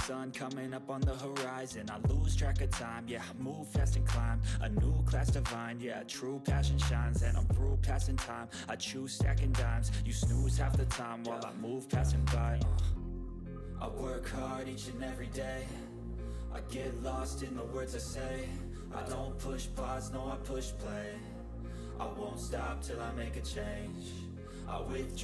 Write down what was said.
sun coming up on the horizon. I lose track of time, yeah, I move fast and climb a new class divine, yeah, true passion shines. And I'm through passing time, I choose stacking dimes. You snooze half the time while I move passing by. I work hard each and every day, I get lost in the words I say. I don't push pause, no I push play. I won't stop till I make a change. I withdraw